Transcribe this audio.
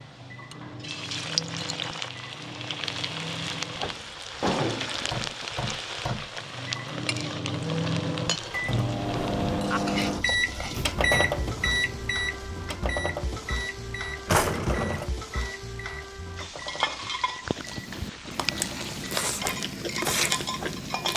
(no speech)